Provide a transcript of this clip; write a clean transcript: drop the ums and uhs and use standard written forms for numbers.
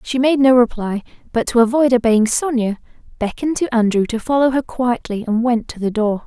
She made no reply, but to avoid obeying Sonia, beckoned to Andrew to follow her quietly and went to the door.